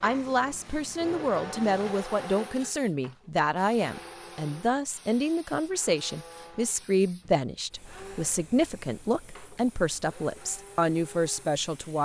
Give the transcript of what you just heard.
I'm the last person in the world to meddle with what don't concern me, that I am. And thus, ending the conversation, Miss Screeb vanished, with significant look and pursed up lips. On you first special to watch.